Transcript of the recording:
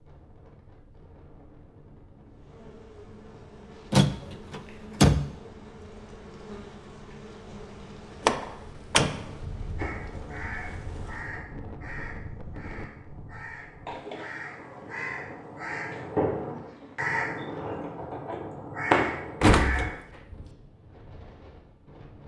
(no speech)